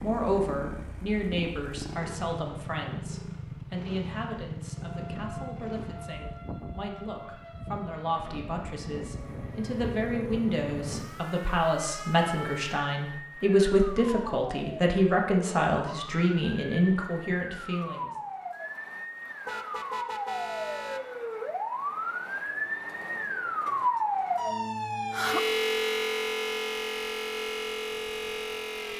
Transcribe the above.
Moreover, near neighbors are seldom friends, and the inhabitants of the Castle Berlifitzing might look from their lofty buttresses into the very windows of the Palace Metzengerstein. It was with difficulty that he reconciled his dreamy and incoherent feelings.